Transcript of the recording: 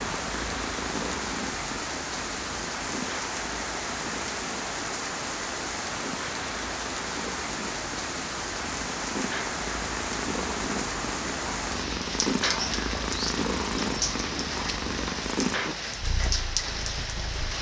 (no speech)